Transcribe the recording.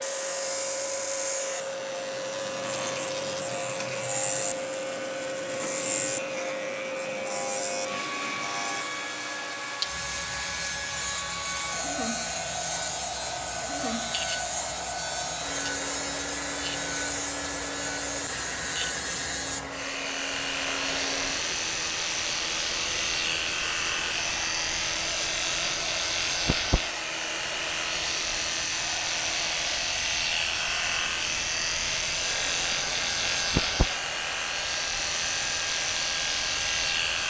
Okay. Okay.